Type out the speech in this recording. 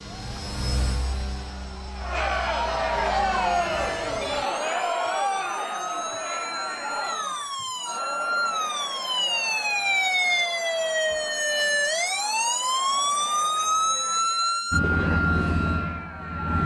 (no speech)